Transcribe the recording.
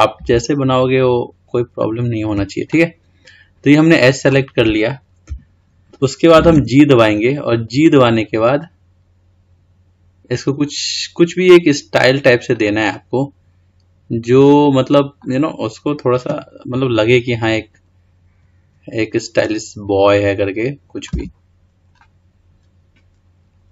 आप जैसे बनाओगे वो कोई प्रॉब्लम नहीं होना चाहिए, ठीक है। तो ये हमने एस सेलेक्ट कर लिया। उसके बाद हम जी दबाएंगे और जी दबाने के बाद इसको कुछ भी एक स्टाइल टाइप से देना है आपको, जो मतलब उसको थोड़ा सा मतलब लगे कि हाँ एक स्टाइलिश बॉय है करके कुछ भी।